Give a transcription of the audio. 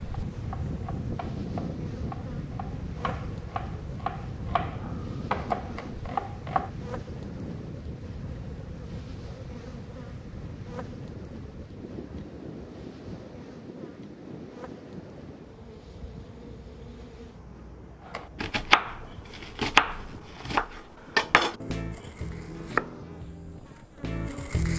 (no speech)